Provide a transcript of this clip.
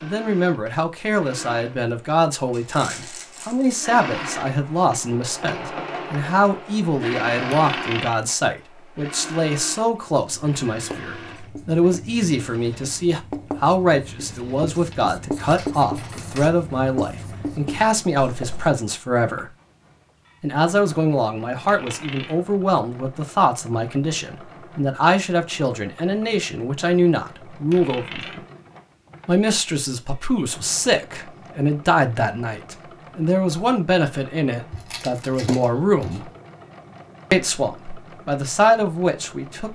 and then remembered how careless I had been of God's holy time, how many Sabbaths I had lost and misspent, and how evilly I had walked in God's sight, which lay so close unto my spirit, that it was easy for me to see how righteous it was with God to cut off the thread of my life, and cast me out of his presence forever. And as I was going along, my heart was even overwhelmed with the thoughts of my condition, and that I should have children, and a nation which I knew not ruled over them. My mistress's papoose was sick, and it died that night, and there was one benefit in it, that there was more room. A great swamp, by the side of which we took